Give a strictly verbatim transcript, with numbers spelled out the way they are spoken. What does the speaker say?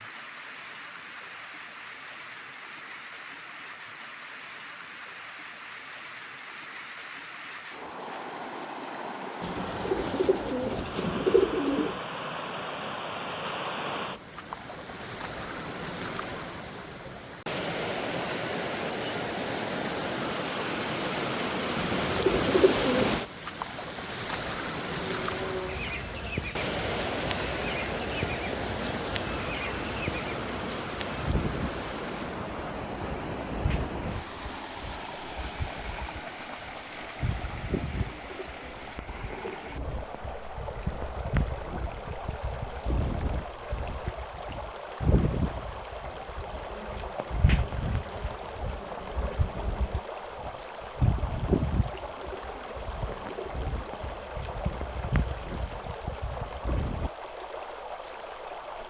(no speech)